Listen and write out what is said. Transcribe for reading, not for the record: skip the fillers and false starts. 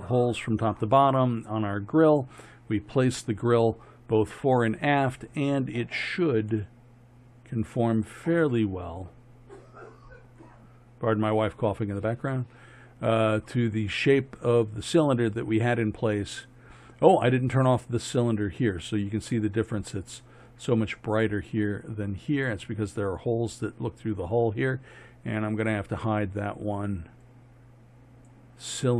holes from top to bottom on our grill. We place the grill both fore and aft, and it should conform fairly well, pardon my wife coughing in the background, to the shape of the cylinder that we had in place. Oh, I didn't turn off the cylinder here, so you can see the difference. It's so much brighter here than here. It's because there are holes that look through the hull here, and I'm going to have to hide that one cylinder.